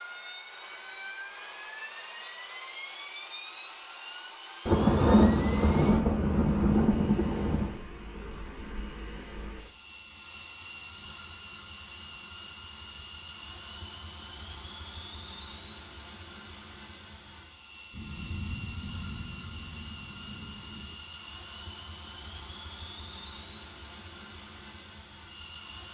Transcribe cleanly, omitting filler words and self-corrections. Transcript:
(no speech)